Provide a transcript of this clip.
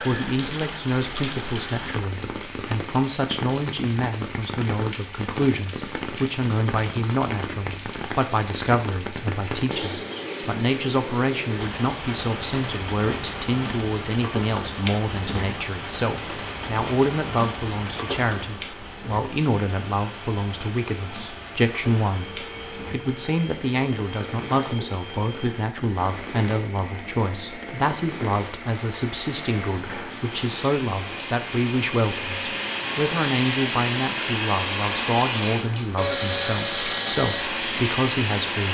For the intellect knows principles naturally, and from such knowledge in man comes the knowledge of conclusions, which are known by him not naturally, but by discovery and by teaching. But nature's operation would not be self-centered were it to tend towards anything else more than to nature itself. Now ordinate love belongs to charity, while inordinate love belongs to wickedness. Objection 1. It would seem that the angel does not love himself both with natural love and a love of choice. That is loved as a subsisting good, which is so loved that we wish well to it. Whether an angel by natural love loves God more than he loves himself, because he has free